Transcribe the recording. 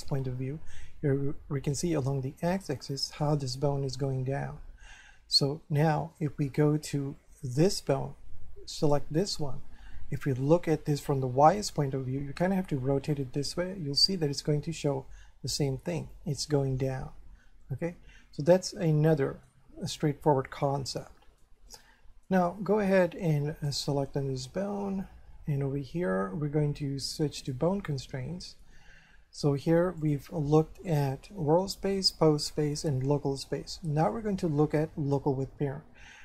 point of view. Here we can see along the x-axis how this bone is going down. So now if we go to this bone, select this one, if we look at this from the y-axis point of view, you kind of have to rotate it this way. You'll see that it's going to show the same thing. It's going down. Okay, so that's another straightforward concept. Now go ahead and select on this bone, and over here we're going to switch to bone constraints. So here we've looked at world space, post space, and local space. Now we're going to look at local with parent.